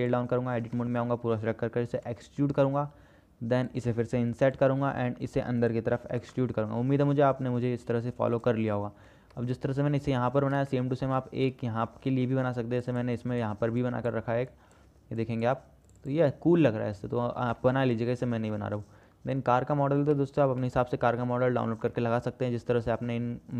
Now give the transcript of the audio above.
Down करूँगा, edit mode में आऊँगा, पूरा सेलेक्ट करके इसे एक्सट्रूड करूँगा, देन इसे फिर से इंसर्ट करूँगा एंड इसे अंदर की तरफ एक्सट्रूड करूँगा। उम्मीद है आपने मुझे इस तरह से फॉलो कर लिया होगा। अब जिस तरह से मैंने इसे यहाँ पर बनाया सेम टू सेम आप एक यहाँ के लिए भी बना सकते हैं, जैसे मैंने इसमें यहाँ पर भी बना कर रखा है एक, ये देखेंगे आप, तो ये कूल लग रहा है इससे, तो आप बना लीजिएगा, इसे मैं नहीं बना रहा हूँ। देन कार का मॉडल, तो दोस्तों आप अपने हिसाब से कार का मॉडल डाउनलोड करके लगा सकते हैं, जिस तरह से आपने इन